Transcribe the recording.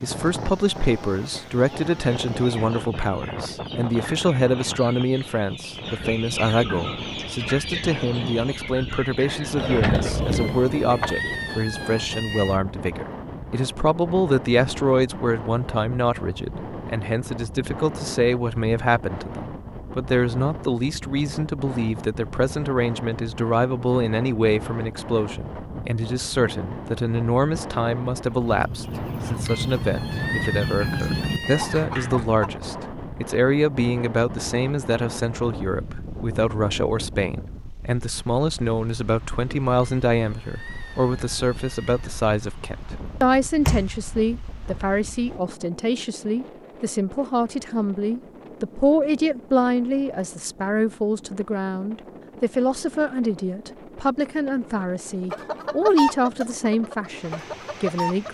His first published papers directed attention to his wonderful powers, and the official head of astronomy in France, the famous Arago, suggested to him the unexplained perturbations of Uranus as a worthy object for his fresh and well-armed vigor. It is probable that the asteroids were at one time not rigid, and hence it is difficult to say what may have happened to them. But there is not the least reason to believe that their present arrangement is derivable in any way from an explosion, and it is certain that an enormous time must have elapsed since such an event, if it ever occurred. Vesta is the largest, its area being about the same as that of Central Europe, without Russia or Spain, and the smallest known is about 20 miles in diameter, or with a surface about the size of Kent. I sententiously, the Pharisee ostentatiously, the simple-hearted humbly, the poor idiot blindly as the sparrow falls to the ground, the philosopher and idiot, publican and Pharisee, all eat after the same fashion, given an equal